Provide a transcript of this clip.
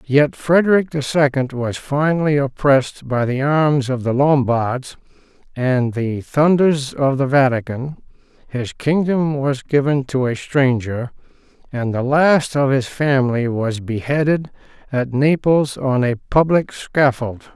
Yet Frederick II was finally oppressed by the arms of the Lombards and the thunders of the Vatican. His kingdom was given to a stranger, and the last of his family was beheaded at Naples on a public scaffold.